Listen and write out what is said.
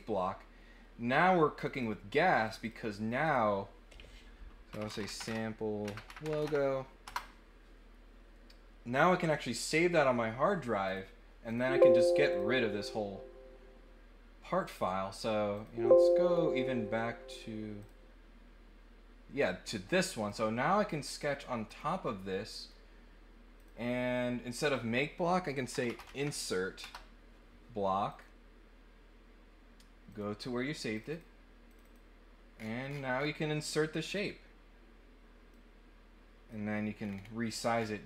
block. Now we're cooking with gas because now, so I'll say sample logo. Now I can actually save that on my hard drive, and then I can just get rid of this whole part file. So, you know, let's go even back to, yeah, to this one. So now I can sketch on top of this, and instead of make block, I can say insert block. Go to where you saved it, and now you can insert the shape, and then you can resize it